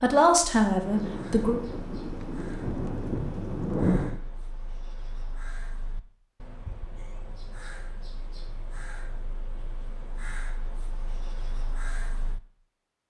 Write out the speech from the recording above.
At last, however, the group...